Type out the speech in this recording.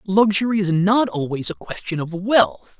Luxury is not always a question of wealth.